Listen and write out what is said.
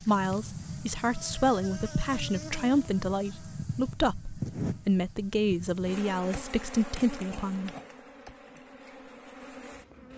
Myles, his heart swelling with a passion of triumphant delight, looked up and met the gaze of Lady Alice fixed intently upon him.